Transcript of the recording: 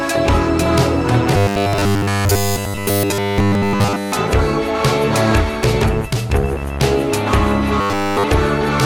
(no speech)